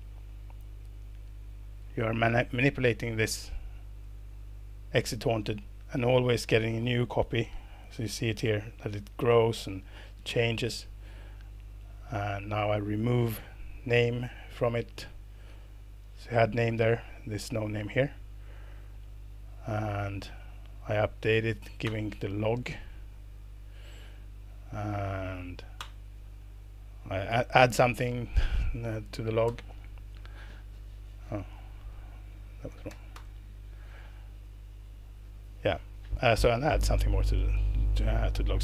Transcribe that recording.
You are manipulating this Exit Haunted and always getting a new copy. So you see it here that it grows and changes. Now I remove name from it. So I had name there, there's no name here. And I update it, giving the log. And I add something to the log. Oh, that was wrong. Yeah, so I add something more to the log.